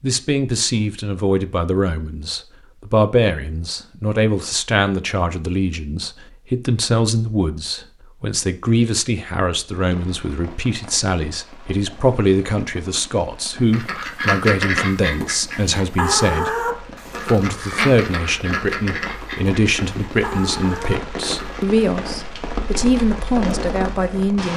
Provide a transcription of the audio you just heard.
This being perceived and avoided by the Romans, the barbarians, not able to stand the charge of the legions, hid themselves in the woods, whence they grievously harassed the Romans with repeated sallies. It is properly the country of the Scots, who, migrating from thence, as has been said, formed the third nation in Britain, in addition to the Britons and the Picts. The Rios, but even the ponds dug out by the Indians